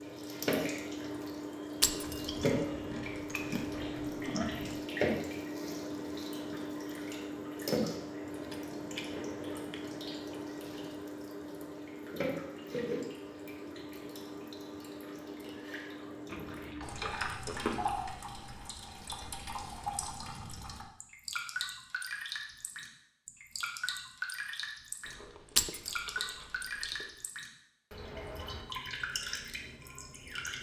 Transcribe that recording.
(no speech)